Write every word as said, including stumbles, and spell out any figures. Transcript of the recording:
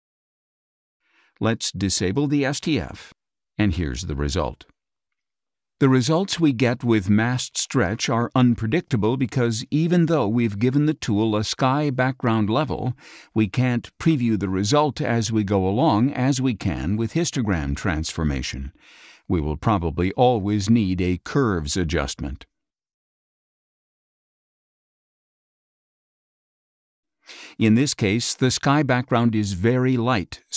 Let's disable the S T F, and here's the result. The results we get with masked stretch are unpredictable because even though we've given the tool a sky background level, we can't preview the result as we go along as we can with histogram transformation. We will probably always need a curves adjustment. In this case, the sky background is very light,